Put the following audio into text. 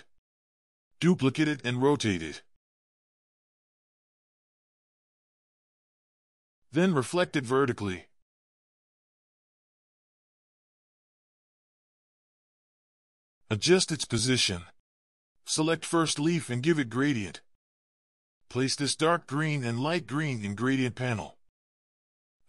Duplicate it and rotate it. Then reflect it vertically. Adjust its position. Select first leaf and give it gradient. Place this dark green and light green in gradient panel.